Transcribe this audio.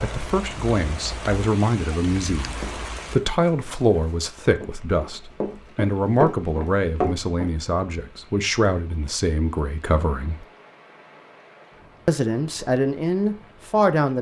At the first glance, I was reminded of a museum. The tiled floor was thick with dust, and a remarkable array of miscellaneous objects was shrouded in the same gray covering. Residence at an inn far down the